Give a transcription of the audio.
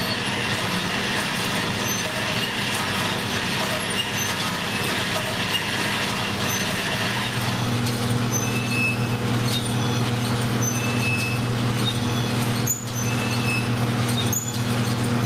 (no speech)